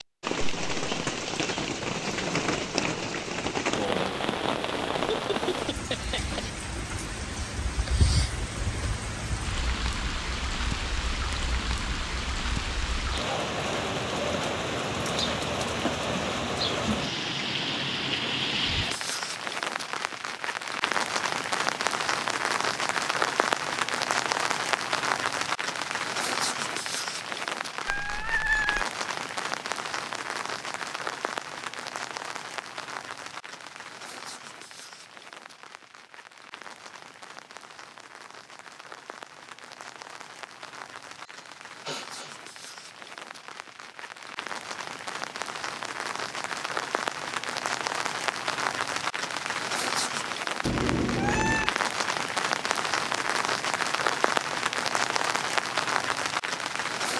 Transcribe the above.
(no speech)